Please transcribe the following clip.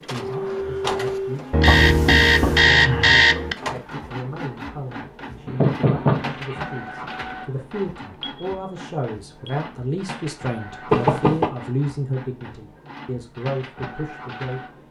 All other shows without the least restraint by fear of losing her dignity. Here's growth to push the great